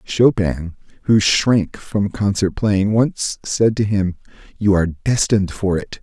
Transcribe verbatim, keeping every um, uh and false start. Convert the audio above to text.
Chopin, who shrank from concert playing, once said to him, "You are destined for it."